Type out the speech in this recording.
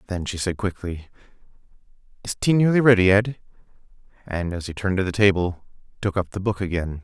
Then she said quickly, "Is tea nearly ready, Ed?" And as he turned to the table, took up the book again.